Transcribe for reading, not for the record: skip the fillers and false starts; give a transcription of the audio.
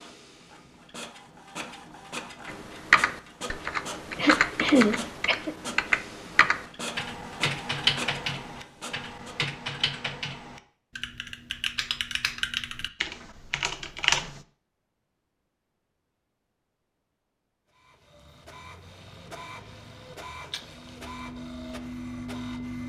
(no speech)